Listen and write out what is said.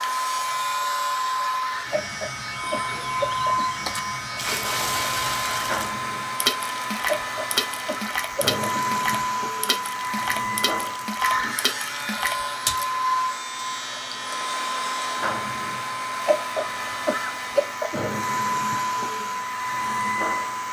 (no speech)